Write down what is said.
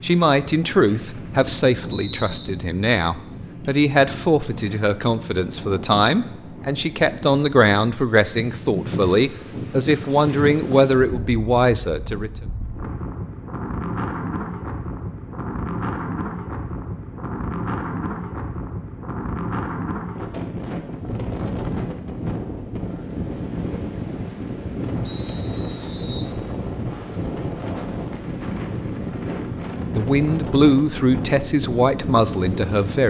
She might, in truth, have safely trusted him now, but he had forfeited her confidence for the time, and she kept on the ground, progressing thoughtfully, as if wondering whether it would be wiser to return. The wind blew through Tess's white muslin to her very